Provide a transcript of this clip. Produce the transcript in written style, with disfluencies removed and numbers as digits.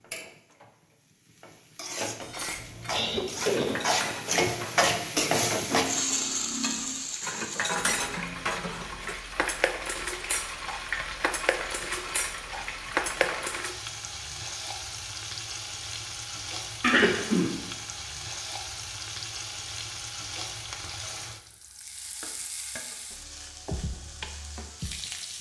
(no speech)